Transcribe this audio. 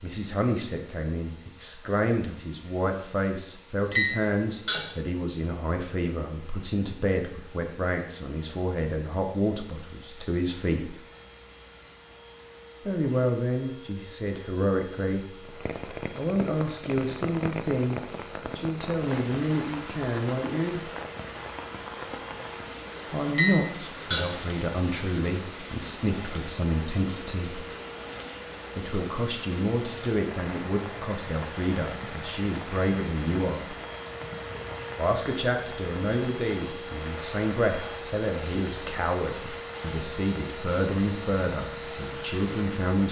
Mrs. Honeysett came in, exclaimed at his white face, felt his hands, said he was in a high fever, and put him to bed with wet rags on his forehead and hot water bottles to his feet. "Very well then," she said heroically, "I won't ask you a single thing, but you'll tell me the minute you can, won't you?" "I'm not," said Elfrida untruly, and sniffed with some intensity. "It will cost you more to do it than it would cost Elfrida, because she is braver than you are. Ask a chap to do a noble deed, and in the same breath to tell him he is a coward, and recede it further and further, till the children found